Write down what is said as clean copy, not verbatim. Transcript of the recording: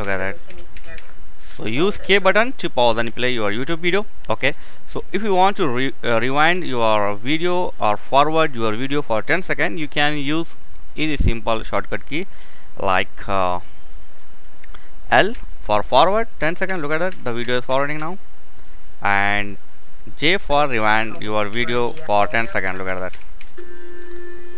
Look at that. So use K button to pause and play your YouTube video. Okay, so if you want to rewind your video or forward your video for 10 seconds, you can use easy simple shortcut key like L for forward 10 seconds. Look at that, the video is forwarding now, and J for rewind your video for 10 seconds. Look at that.